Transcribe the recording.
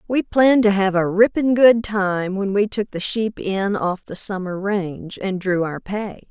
We planned to have a rippin' good time when we took the sheep in off the summer range and drew our pay.